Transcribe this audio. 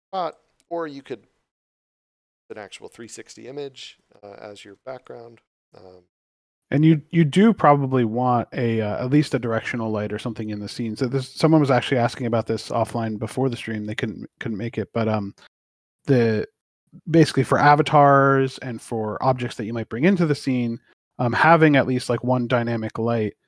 spot, or you could an actual 360 image as your background. And you do probably want at least a directional light or something in the scene. So someone was actually asking about this offline before the stream. They couldn't make it, but basically for avatars and for objects that you might bring into the scene, having at least like one dynamic light